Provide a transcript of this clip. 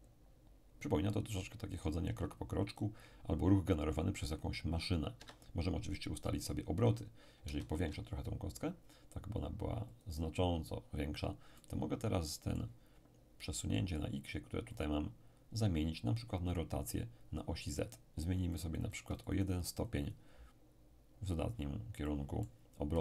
Przypomina to troszeczkę takie chodzenie krok po kroczku albo ruch generowany przez jakąś maszynę. Możemy oczywiście ustalić sobie obroty. Jeżeli powiększę trochę tą kostkę, tak by ona była znacząco większa, to mogę teraz ten przesunięcie na X, które tutaj mam, zamienić na przykład na rotację na osi Z. Zmienimy sobie na przykład o 1 stopień w dodatnim kierunku